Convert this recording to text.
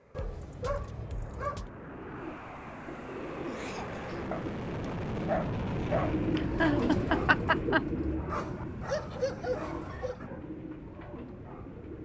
(no speech)